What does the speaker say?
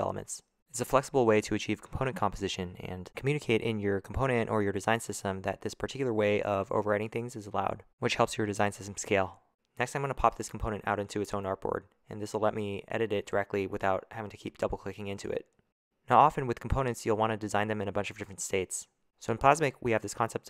elements. It's a flexible way to achieve component composition and communicate in your component or your design system that this particular way of overwriting things is allowed, which helps your design system scale. Next, I'm going to pop this component out into its own artboard, and this will let me edit it directly without having to keep double-clicking into it. Now, often with components, you'll want to design them in a bunch of different states. So in Plasmic, we have this concept